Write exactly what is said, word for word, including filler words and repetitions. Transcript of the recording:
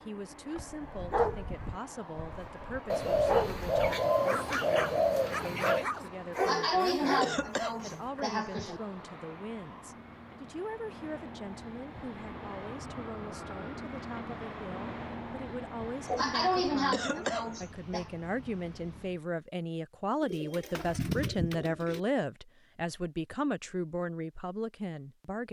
He was too simple to think it possible that the purpose which the original they worked together for had already been thrown to the winds. Did you ever hear of a gentleman who had always to roll a stone to the top of a hill, but it would always come back? I don't even have I could make an argument in favor of any equality with the best Briton that ever lived, as would become a true-born Republican. Bargain.